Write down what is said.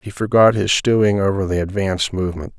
He forgot his stewing over the advanced movement.